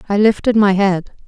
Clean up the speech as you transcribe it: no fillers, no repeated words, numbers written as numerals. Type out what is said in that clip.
I lifted my head.